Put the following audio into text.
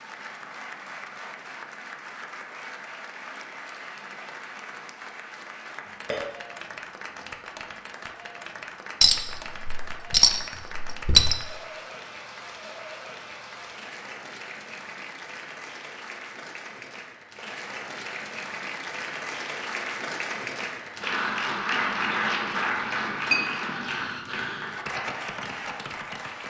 (no speech)